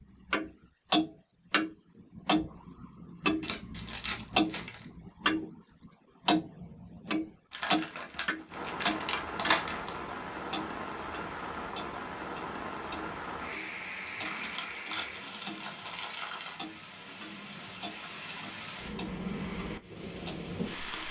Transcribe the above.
(no speech)